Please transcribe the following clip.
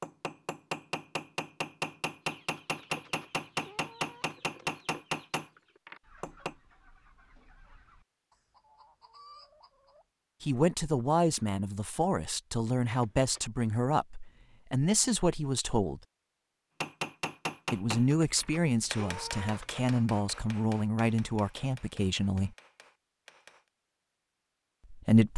He went to the wise man of the forest to learn how best to bring her up, and this is what he was told. It was a new experience to us to have cannonballs come rolling right into our camp occasionally. And it